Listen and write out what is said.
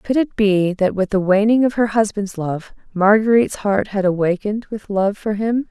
Could it be that with the waning of her husband's love, Marguerite's heart had awakened with love for him?